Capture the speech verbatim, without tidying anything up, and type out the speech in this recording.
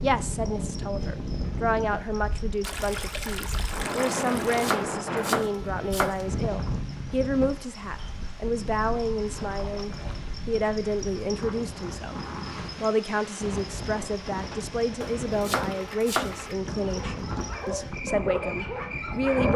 Yes, said Missus Tulliver, drawing out her much-reduced bunch of keys. There was some brandy Sister Jean brought me when I was ill. He had removed his hat, and was bowing and smiling. He had evidently introduced himself, while the Countess's expressive back displayed to Isabel's eye a gracious inclination, said Wakem, really